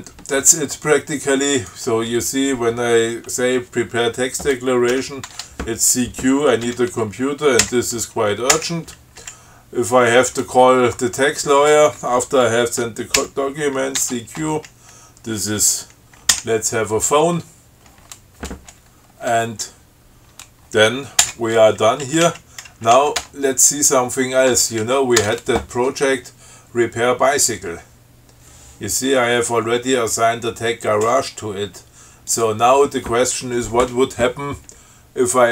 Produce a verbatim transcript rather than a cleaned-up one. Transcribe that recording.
that's it practically. So you see, when I say prepare text declaration, it's C Q, I need a computer, and this is quite urgent. If I have to call the tax lawyer after I have sent the documents, C Q, this is let's have a phone, and then we are done here. Now let's see something else. You know, we had that project repair bicycle. You see, I have already assigned a tech garage to it. So now the question is, what would happen if I